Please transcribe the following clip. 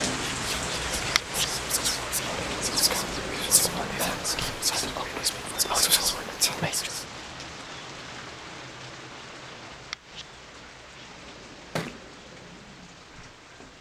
(no speech)